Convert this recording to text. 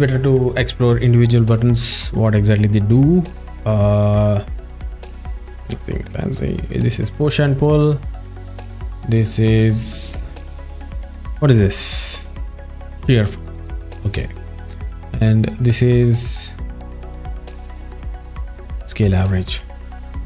better to explore individual buttons, what exactly they do. Nothing fancy. This is push and pull. This is, what is this? Here. Okay. And this is scale average.